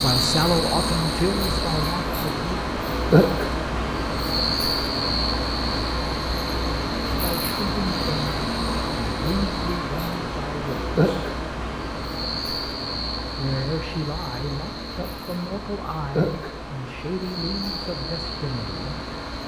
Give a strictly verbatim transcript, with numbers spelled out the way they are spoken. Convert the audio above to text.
while shallow autumn fields are locked with heat. Where she lie, locked up from mortal eye, in shady leaves of destiny,